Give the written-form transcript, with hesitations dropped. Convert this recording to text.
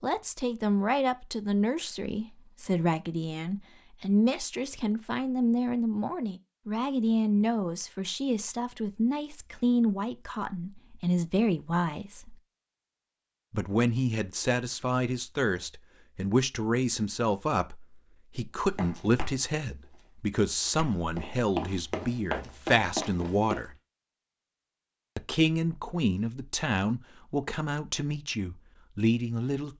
"Let's take them right up to the nursery," said Raggedy Ann, "and Mistress can find them there in the morning." Raggedy Ann knows, for she is stuffed with nice clean white cotton and is very wise. But when he had satisfied his thirst and wished to raise himself up, he couldn't lift his head, because someone held his beard fast in the water. "The King and Queen of the town will come out to meet you, leading a little